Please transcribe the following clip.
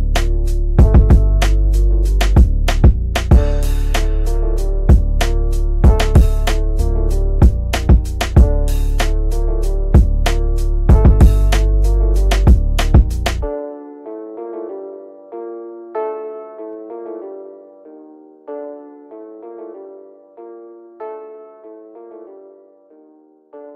(no speech)